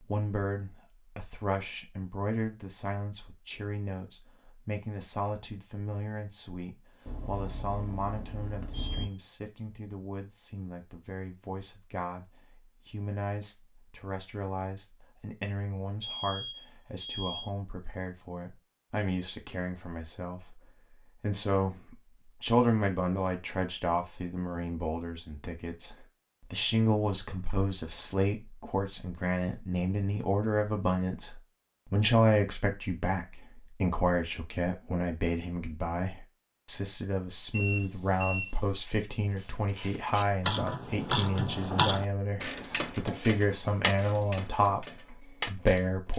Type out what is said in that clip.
One bird, a thrush, embroidered the silence with cheery notes, making the solitude familiar and sweet, while the solemn monotone of the stream sifting through the woods seemed like the very voice of God, humanized, terrestrialized, and entering one's heart as to a home prepared for it. I am used to caring for myself, and so, shouldering my bundle, I trudged off through the moraine boulders and thickets. The shingle was composed of slate, quartz, and granite, named in the order of abundance. "When shall I expect you back?" inquired Choquette, when I bade him good bye. It consisted of a smooth, round post 15 or 20 feet high and about 18 inches in diameter, with the figure of some animal on top, a bear,